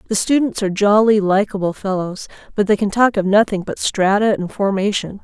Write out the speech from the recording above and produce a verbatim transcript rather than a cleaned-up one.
The students are jolly, likable fellows, but they can talk of nothing but strata and formation.